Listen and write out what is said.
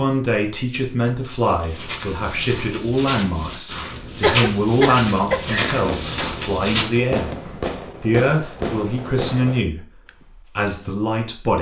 One day teacheth men to fly will have shifted all landmarks. To him will all landmarks themselves fly into the air. The earth will he christen anew as the light body.